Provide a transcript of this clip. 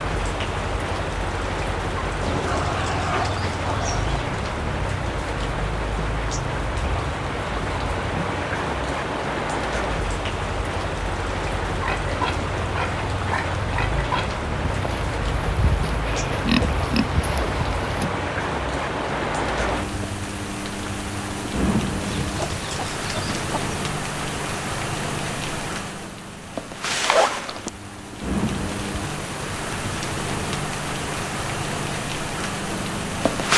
(no speech)